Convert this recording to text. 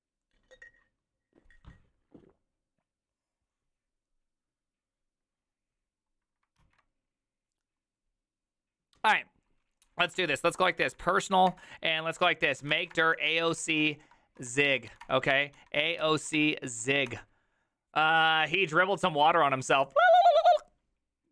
All right, let's do this. Let's go like this. Personal, and let's go like this. Make dirt AOC Zig, okay? AOC Zig. He dribbled some water on himself.